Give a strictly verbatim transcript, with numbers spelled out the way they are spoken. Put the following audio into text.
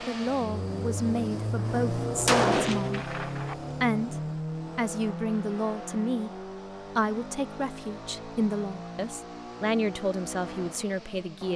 The law was made for both sides, Mom. And, as you bring the law to me, I will take refuge in the law. Yes? Lanyard told himself he would sooner pay the guillotine